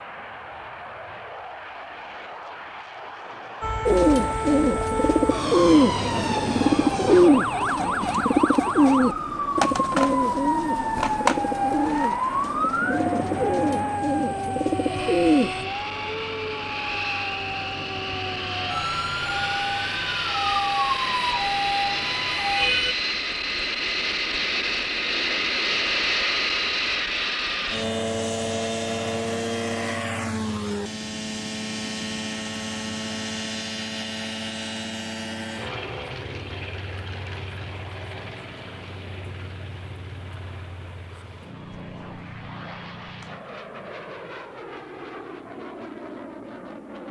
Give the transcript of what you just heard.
(no speech)